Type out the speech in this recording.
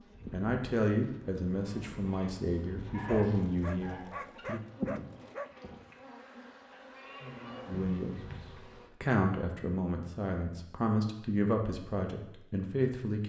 And I tell you, as a message from my Savior, before whom you kneel, when you Count, after a moment's silence, promised to give up his project, and faithfully